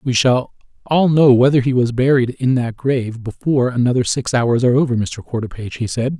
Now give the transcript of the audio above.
We shall all know whether he was buried in that grave before another 6 hours are over, Mr. Quarter-Page, he said.